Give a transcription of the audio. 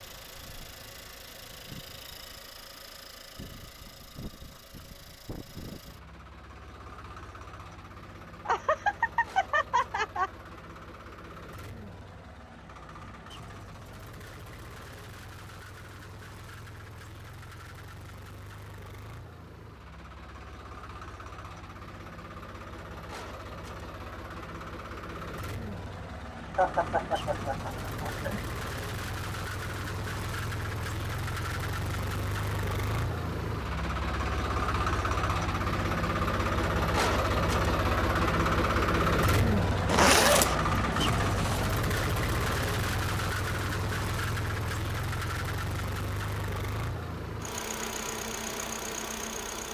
(no speech)